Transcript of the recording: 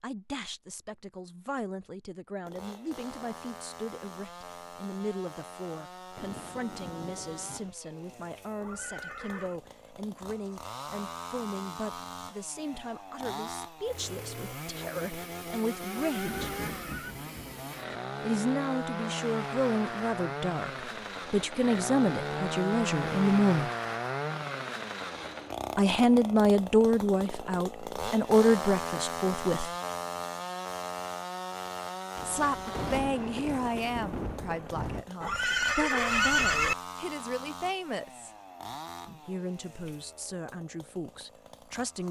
I dashed the spectacles violently to the ground and, leaping to my feet, stood erect in the middle of the floor, confronting Mrs. Simpson with my arms set akimbo and grinning and foaming, but at the same time utterly speechless with terror and with rage. It is now, to be sure, growing rather dark, but you can examine it at your leisure in the morning. I handed my adored wife out and ordered breakfast forthwith. Slap, bang, here I am, cried Blackhead Hans. Better and better. It is really famous. Here interposed Sir Andrew Fawkes, trusting